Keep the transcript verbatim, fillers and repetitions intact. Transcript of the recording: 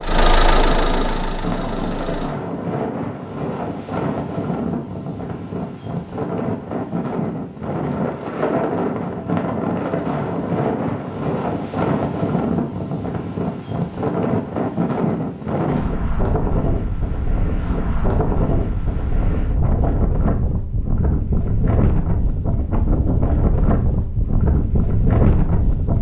(no speech)